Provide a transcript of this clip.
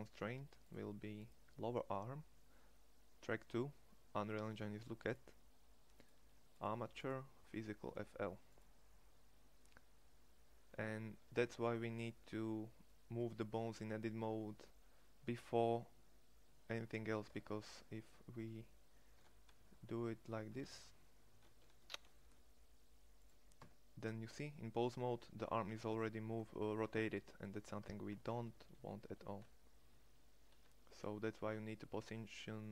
constraint will be lower arm, track 2, Unreal Engine is look at, armature, physical FL. And that's why we need to move the bones in edit mode before anything else, because if we do it like this, then you see in pose mode the arm is already rotated, and that's something we don't want at all. So that's why you need to position